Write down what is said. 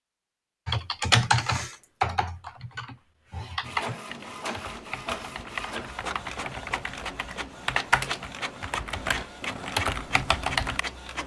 (no speech)